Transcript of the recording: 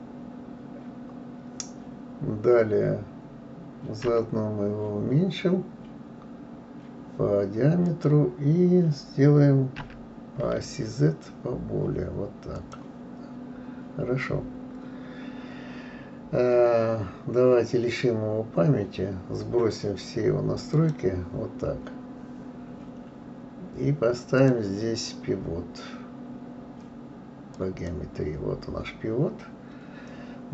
Далее заодно мы его уменьшим по диаметру и сделаем по оси Z поболее. Вот так. Хорошо. Давайте лишим его памяти, сбросим все его настройки. Вот так. И поставим здесь пивот по геометрии. Вот наш пивот.